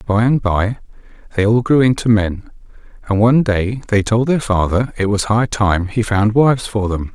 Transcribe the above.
By and by, they all grew into men, and one day they told their father it was high time he found wives for them.